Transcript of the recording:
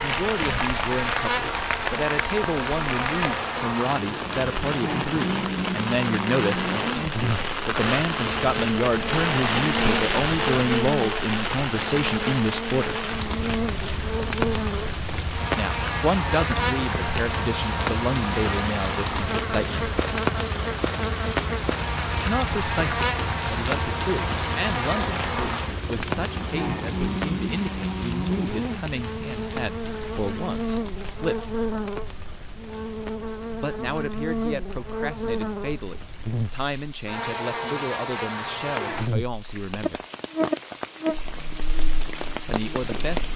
Majority of these were in couples, but at a table one removed from Roddy's sat a party of 3, and Lanyard noticed, and fancied, that the man from Scotland Yard turned his newspaper only during lulls in conversation in this quarter. Now, one doesn't read the Paris edition of the London Daily Mail with its excitement. Not precisely, but he left the Truth, and London too, with such haste as would seem to indicate he knew his cunning hand had, for once, slipped. But now it appeared he had procrastinated fatally. Time and change had left little other than the shell of the Feuillants he remembered. Or the best